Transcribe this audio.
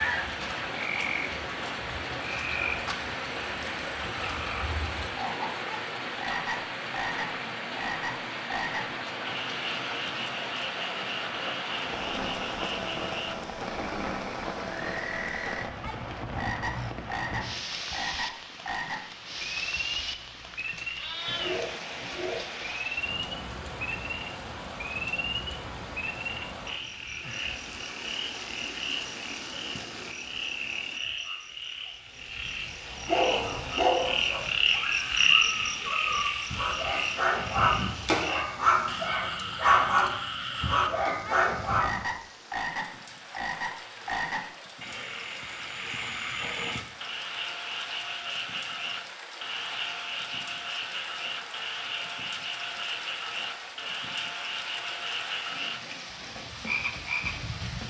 (no speech)